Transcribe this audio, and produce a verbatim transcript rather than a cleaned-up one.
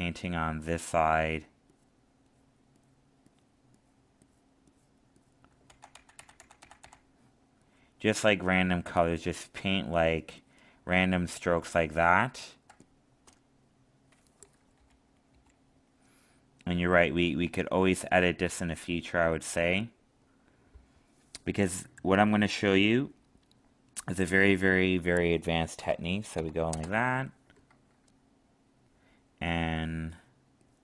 painting on this side. Just like random colors, just paint like random strokes like that. And you're right, we, we could always edit this in the future, I would say. Because what I'm going to show you is a very, very, very advanced technique. So we go like that. And